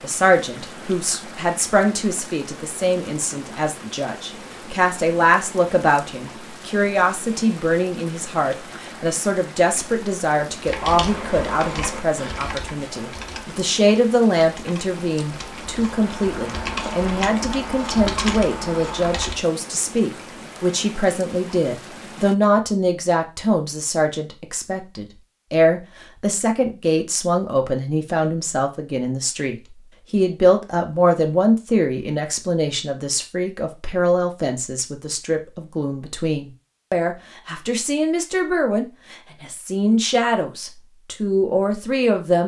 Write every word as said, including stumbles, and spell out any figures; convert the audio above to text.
The sergeant, who had sprung to his feet at the same instant as the judge, cast a last look about him, curiosity burning in his heart, and a sort of desperate desire to get all he could out of his present opportunity. But the shade of the lamp intervened too completely, and he had to be content to wait till the judge chose to speak, which he presently did, though not in the exact tones the sergeant expected. Ere the second gate swung open, and he found himself again in the street. He had built up more than one theory in explanation of this freak of parallel fences with the strip of gloom between, where, after seeing Mister Berwin, and has seen shadows, two or three of them